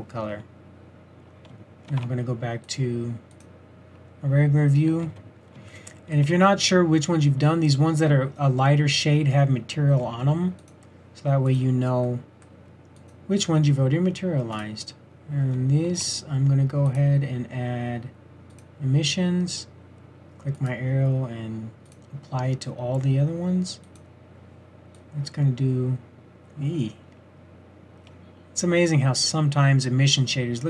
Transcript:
color. And I'm going to go back to a regular view. And if you're not sure which ones you've done, these ones that are a lighter shade have material on them. So that way you know which ones you've already materialized. And this, I'm going to go ahead and add emissions. Click my arrow and apply it to all the other ones. It's going to do E. It's amazing how sometimes emission shaders,